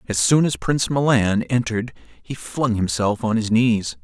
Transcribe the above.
As soon as Prince Milan entered, he flung himself on his knees.